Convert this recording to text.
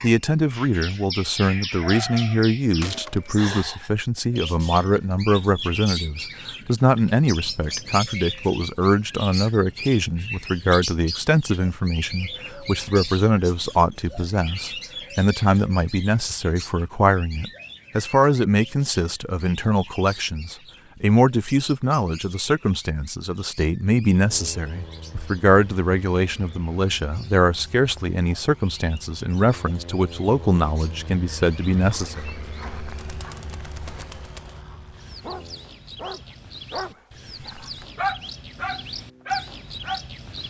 The attentive reader will discern that the reasoning here used to prove the sufficiency of a moderate number of representatives does not in any respect contradict what was urged on another occasion with regard to the extensive information which the representatives ought to possess, and the time that might be necessary for acquiring it. As far as it may consist of internal collections, a more diffusive knowledge of the circumstances of the state may be necessary. With regard to the regulation of the militia, there are scarcely any circumstances in reference to which local knowledge can be said to be necessary.